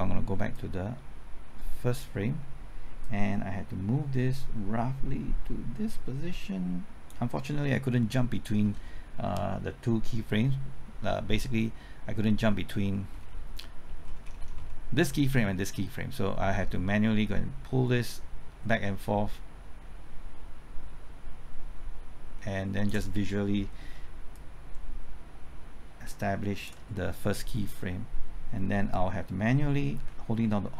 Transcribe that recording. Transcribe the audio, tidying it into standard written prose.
I'm going to go back to the first frame, and I had to move this roughly to this position. Unfortunately, I couldn't jump between the two keyframes. Basically, I couldn't jump between this keyframe and this keyframe, so I had to manually go and pull this back and forth, and then just visually establish the first keyframe, and then I'll have to manually holding down the